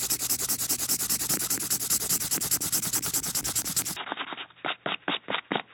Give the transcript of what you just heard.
(no speech)